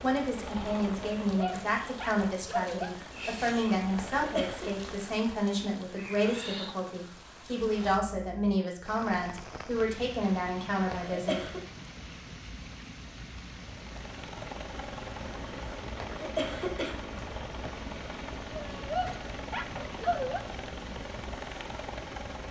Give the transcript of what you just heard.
One of his companions gave me an exact account of this tragedy, affirming that himself had escaped the same punishment with the greatest difficulty. He believed also that many of his comrades, who were taken in that encounter by Bizet,